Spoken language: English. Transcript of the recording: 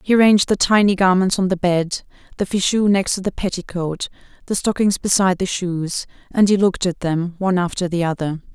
He ranged the tiny garments on the bed, the fichu next to the petticoat, the stockings beside the shoes, and he looked at them, one after the other.